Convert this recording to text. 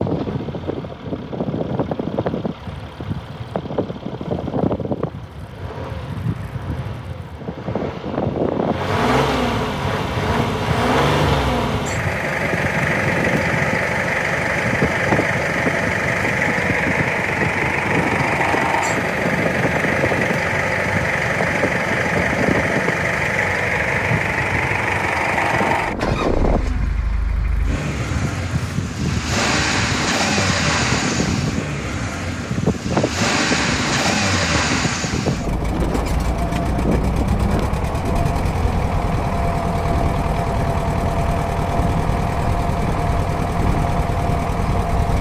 (no speech)